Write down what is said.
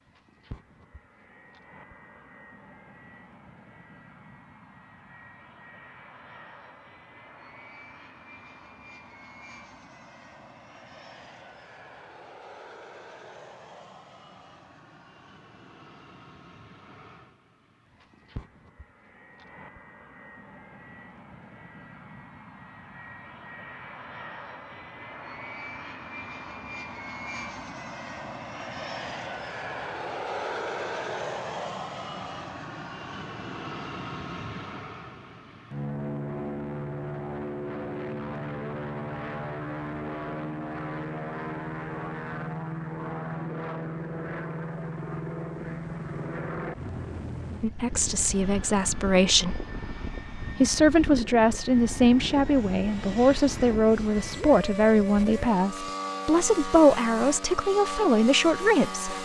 An ecstasy of exasperation. His servant was dressed in the same shabby way, and the horses they rode were the sport of every one they passed. Blessed bow arrows tickling a fellow in the short ribs!